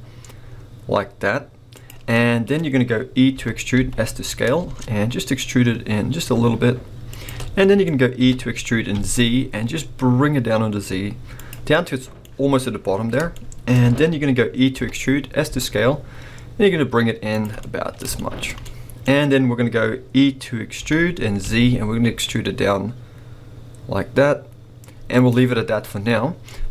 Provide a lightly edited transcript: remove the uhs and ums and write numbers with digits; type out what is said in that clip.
like that. And then you're going to go E to extrude, S to scale, and just extrude it in just a little bit. And then you can go E to extrude in Z and just bring it down onto Z, down to it's almost at the bottom there. And then you're going to go E to extrude, S to scale, and you're going to bring it in about this much. And then we're going to go E to extrude and Z, and we're going to extrude it down like that. And we'll leave it at that for now.